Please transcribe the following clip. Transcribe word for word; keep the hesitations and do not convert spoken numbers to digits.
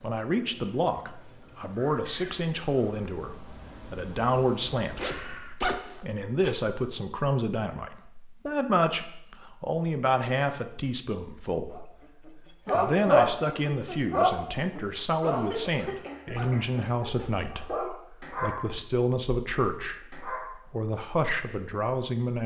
When I reached the block, I bored a six-inch hole into her at a downward slant, and in this I put some crumbs of dynamite. Not much, only about half a teaspoonful. And then I stuck in the fuse and tamped her solid with sand. Engine house at night, like the stillness of a church or the hush of a drowsing menagerie.